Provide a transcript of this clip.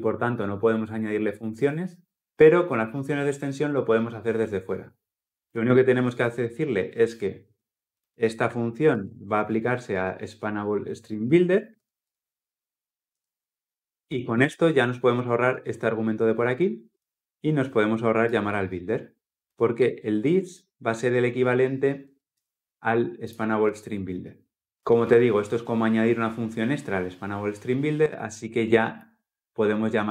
por tanto no podemos añadirle funciones, pero con las funciones de extensión lo podemos hacer desde fuera. Lo único que tenemos que decirle es que esta función va a aplicarse a Spannable String Builder y con esto ya nos podemos ahorrar este argumento de por aquí y nos podemos ahorrar llamar al builder, porque el this va a ser el equivalente al Spannable String Builder. Como te digo, esto es como añadir una función extra al Spannable String Builder, así que ya podemos llamar